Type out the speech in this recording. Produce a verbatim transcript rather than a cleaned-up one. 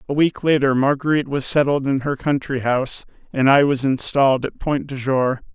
A week later, Marguerite was settled in her country house, and I was installed at Point du Jour.